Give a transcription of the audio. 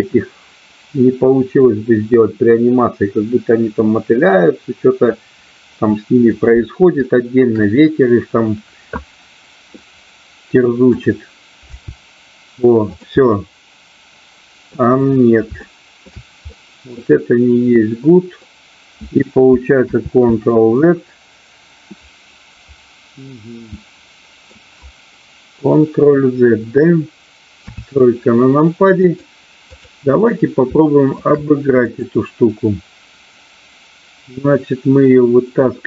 их не получилось бы сделать при анимации, как будто они там мотыляются, что-то там с ними происходит отдельно, ветер их там терзучит. О, все. А нет. Вот это не есть good. И получается Ctrl-Z. Ctrl-Z, да? Тройка на нампаде. Давайте попробуем обыграть эту штуку. Значит, мы ее вытаскиваем.